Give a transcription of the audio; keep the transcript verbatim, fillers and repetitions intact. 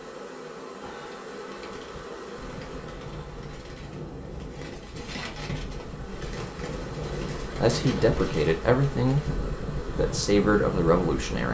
as he deprecated everything that savored of the revolutionary.